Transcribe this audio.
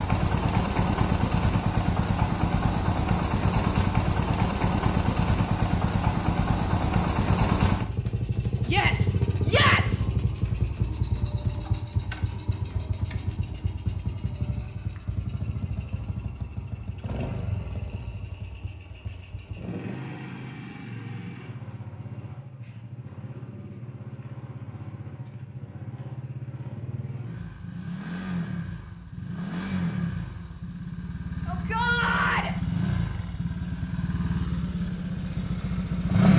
Yes! Yes!